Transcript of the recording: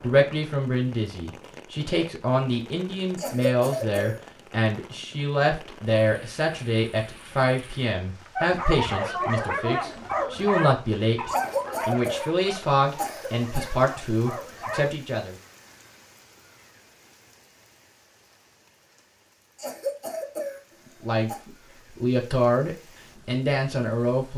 directly from Brindisi. She takes on the Indian males there, and she left there Saturday at 5 p.m. Have patience, Mr. Figgs. She will not be late. In which Phileas Fogg and Passepartout accept each other. Like Leotard and dance on a rope